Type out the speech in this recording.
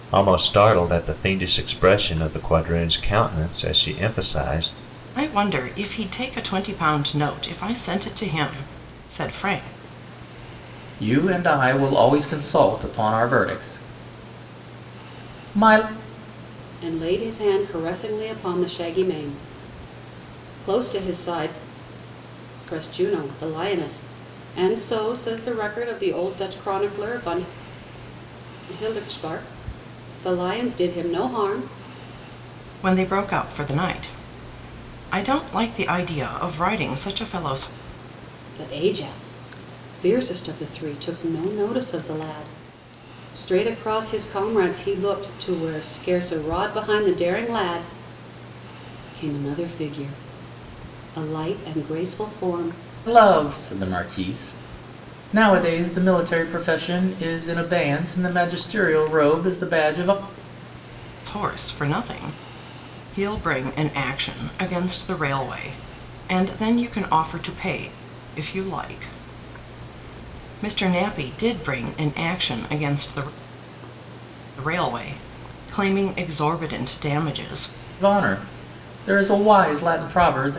almost startled at the fiendish expression of the quadroon's countenance as she emphasized. "I wonder if he'd take a 20-pound note if I sent it to him," said Frank. "You and I will always consult upon our verdicts. And laid his hand caressingly upon the shaggy mane. Close to his side pressed Juno, the lioness, and so says the record of the old Dutch chronicler Van Hildespark, the lions did him no harm when they broke up for the night. I don't like the idea of riding such a fellow's. But Ajax, fiercest of the three, took no notice of the lad. Straight across his comrades he looked, to where scarce a rod behind the daring lad came another figure, a light and graceful form. "Love," said the Marquise. "Nowadays the military profession is in abeyance, and the magisterial robe is the badge of a horse for nothing. He'll bring an action against the railway, and then you can offer to pay if you like." Mr. Nappy did bring an action against the railway, claiming exorbitant damages. "Honor, there is a wise Latin proverb